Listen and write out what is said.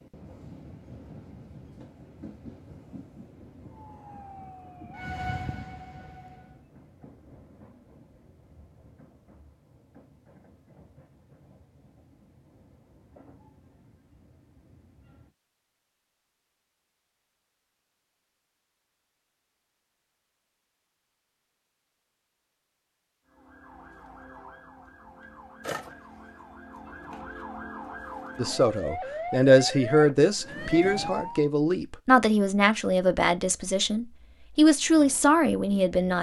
DeSoto, and as he heard this, Peter's heart gave a leap. Not that he was naturally of a bad disposition. He was truly sorry when he had been not